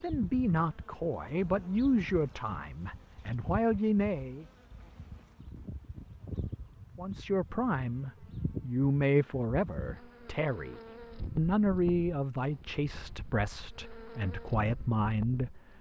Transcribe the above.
Then be not coy, but use your time, and while ye may, once your prime, you may forever tarry. Nunnery of thy chaste breast and quiet mind